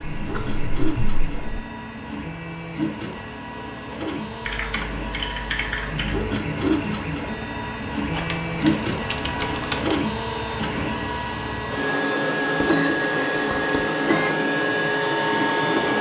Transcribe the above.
(no speech)